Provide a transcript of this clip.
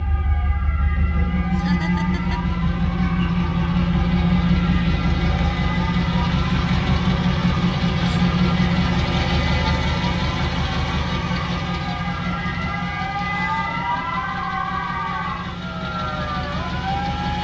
(no speech)